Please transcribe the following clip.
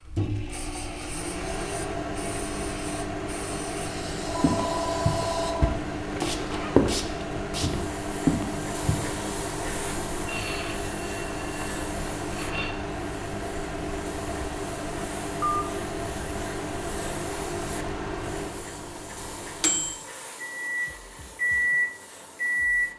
(no speech)